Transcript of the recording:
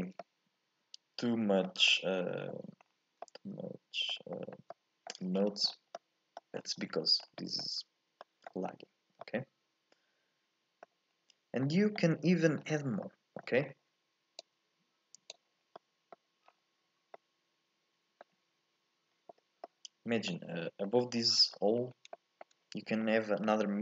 too much nodes. That's because this is lagging. Okay, and you can even add more. Okay, imagine above this hole you can have another